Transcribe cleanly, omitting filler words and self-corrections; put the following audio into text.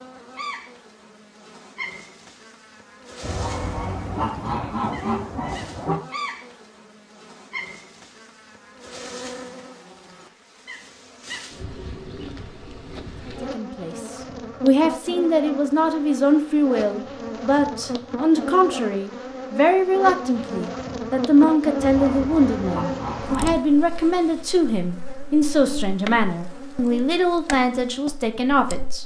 We have seen that it was not of his own free will, but, on the contrary, very reluctantly, that the monk attended the wounded man, who had been recommended to him in so strange a manner. Only little advantage was taken of it.